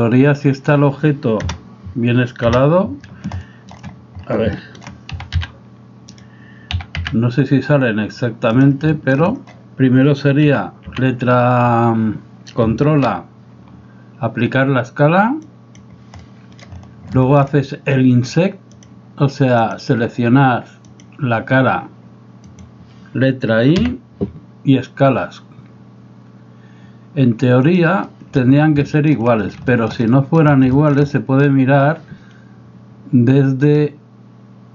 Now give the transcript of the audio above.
En teoría, si está el objeto bien escalado, a ver, no sé si salen exactamente, pero primero sería letra controla, aplicar la escala, luego haces el insect, o sea, seleccionar la cara, letra I y escalas. En teoría tendrían que ser iguales, pero si no fueran iguales se puede mirar desde